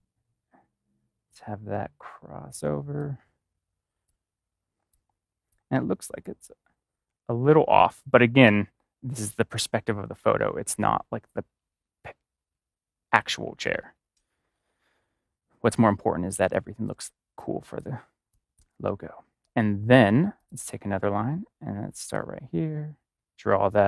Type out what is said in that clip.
Let's have that crossover. And it looks like it's a little off, but again, this is the perspective of the photo. It's not like the actual chair. What's more important is that everything looks cool for the logo. And then let's take another line and let's start right here, draw that.